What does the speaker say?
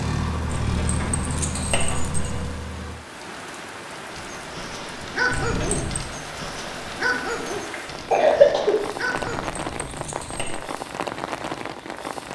(no speech)